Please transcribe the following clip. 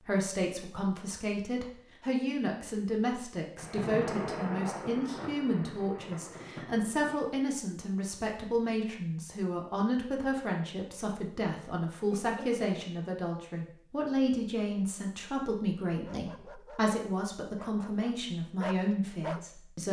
Her estates were confiscated, her eunuchs and domestics devoted to the most inhuman tortures, and several innocent and respectable matrons who were honoured with her friendship suffered death on a false accusation of adultery. What Lady Jane said troubled me greatly, as it was but the confirmation of my own fears.